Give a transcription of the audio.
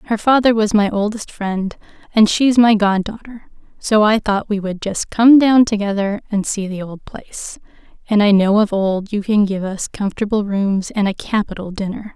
Her father was my oldest friend, and she's my goddaughter, so I thought we would just come down together and see the old place. And I know of old you can give us comfortable rooms and a capital dinner.